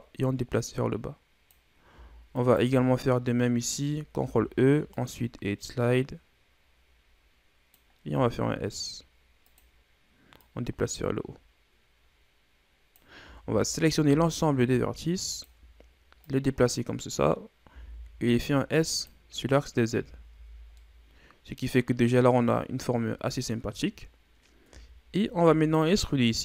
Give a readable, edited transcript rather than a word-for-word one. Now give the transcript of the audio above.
et on déplace vers le bas. On va également faire de même ici, CTRL E, ensuite Edit Slide, et on va faire un S. On déplace vers le haut. On va sélectionner l'ensemble des vertices, les déplacer comme ça, et faire un S sur l'axe des Z. Ce qui fait que déjà là on a une forme assez sympathique. Et on va maintenant extruder ici.